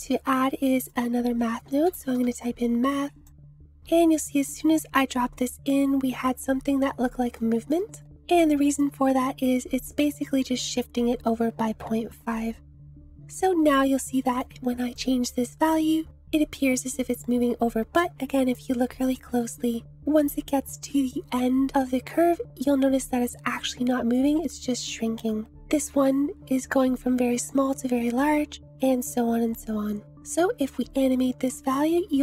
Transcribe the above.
to add is another math node. So I'm going to type in math, and you'll see as soon as I drop this in, we had something that looked like movement. And the reason for that is it's basically just shifting it over by 0.5. So now you'll see that when I change this value, it appears as if it's moving over. But again, if you look really closely, once it gets to the end of the curve, you'll notice that it's actually not moving, it's just shrinking. This one is going from very small to very large, and so on and so on. So if we animate this value,